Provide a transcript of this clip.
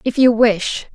If you wish,